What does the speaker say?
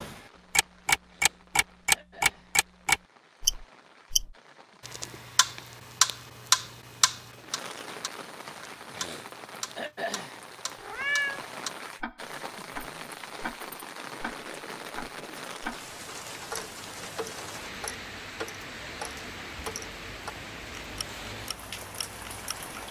(no speech)